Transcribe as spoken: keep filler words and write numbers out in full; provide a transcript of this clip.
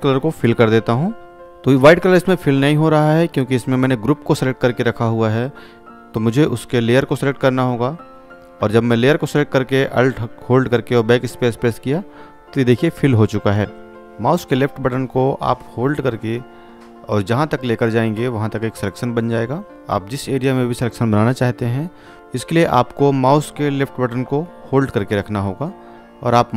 Colour को fill कर देता हूँ। तो वाइट कलर इसमें फिल नहीं हो रहा है क्योंकि इसमें मैंने ग्रुप को सेलेक्ट करके रखा हुआ है, तो मुझे उसके लेयर को सेलेक्ट करना होगा। और जब मैं लेयर को सेलेक्ट करके अल्ट होल्ड करके और बैक स्पेस प्रेस किया तो ये देखिए फिल हो चुका है। माउस के लेफ्ट बटन को आप होल्ड करके और जहाँ तक लेकर जाएंगे वहाँ तक एक सिलेक्शन बन जाएगा। आप जिस एरिया में भी सिलेक्शन बनाना चाहते हैं इसके लिए आपको माउस के लेफ्ट बटन को होल्ड करके रखना होगा और आप